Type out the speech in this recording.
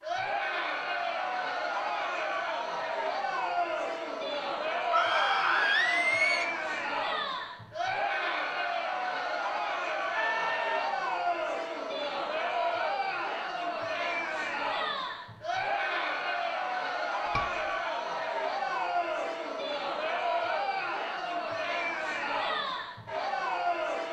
(no speech)